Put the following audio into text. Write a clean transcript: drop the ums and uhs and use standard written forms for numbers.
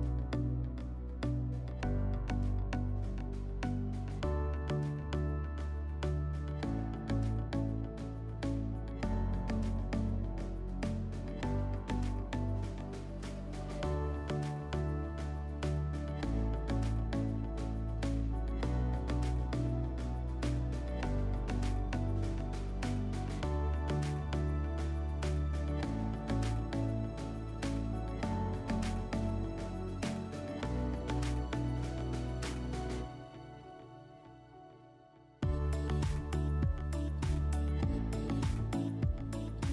(no speech)